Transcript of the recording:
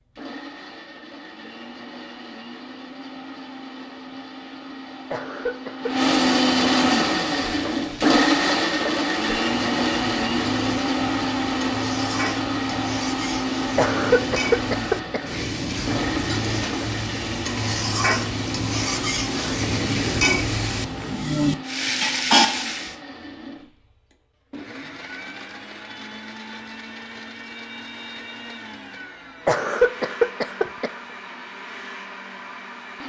(no speech)